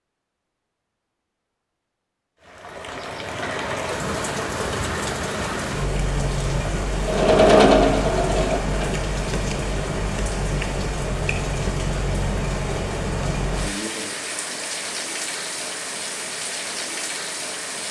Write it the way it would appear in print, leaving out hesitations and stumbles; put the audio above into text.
(no speech)